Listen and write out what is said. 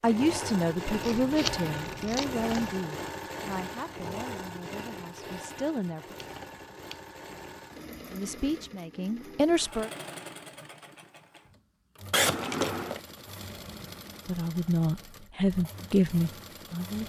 I used to know the people who lived here very well indeed. And I have to wonder whether the house was still in their possession. In the speech-making, interspersed. But I would not. Heaven forgive me. I will